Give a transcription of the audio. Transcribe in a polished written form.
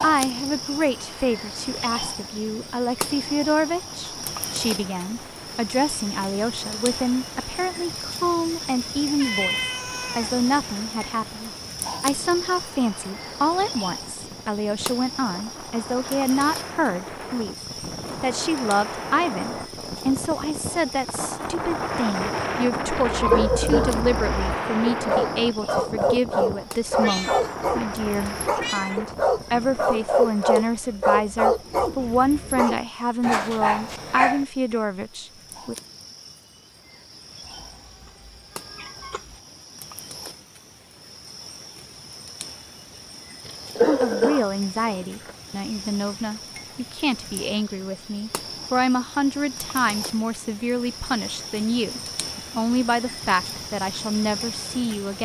I have a great favor to ask of you, Alexei Fyodorovich, she began, addressing Alyosha with an apparently calm and even voice, as though nothing had happened. I somehow fancied, all at once, Alyosha went on, as though he had not heard least, that she loved Ivan, and so I said that stupid thing. You have tortured me too deliberately for me to be able to forgive you at this moment, my dear, kind, ever-faithful and generous advisor, the one friend I have in the world, Ivan Fyodorovich. Of real anxiety, Anna Ivanovna. You can't be angry with me, for I'm 100 times more severely punished than you, only by the fact that I shall never see you again.